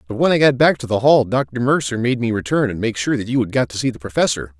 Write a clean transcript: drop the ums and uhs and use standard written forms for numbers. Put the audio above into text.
But when I got back to the hall, Dr. Mercer made me return and make sure that you had got to see the professor.